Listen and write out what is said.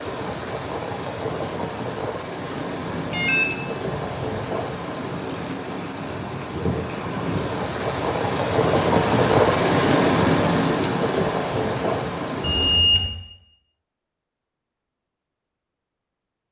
(no speech)